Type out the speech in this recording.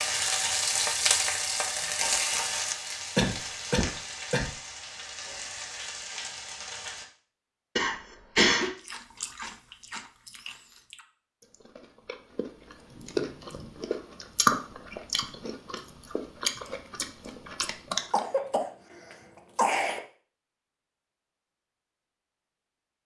(no speech)